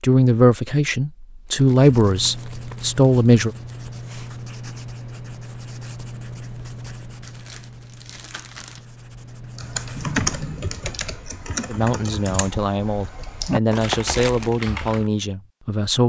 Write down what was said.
During the verification, 2 labourers stole a measure. The mountains now until I am old, and then I shall sail aboard in Polynesia of our